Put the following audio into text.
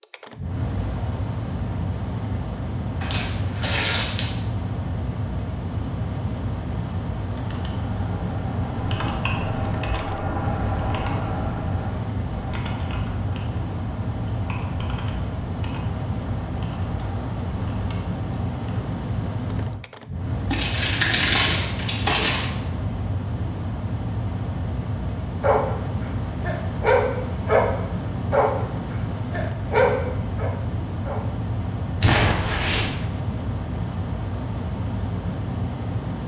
(no speech)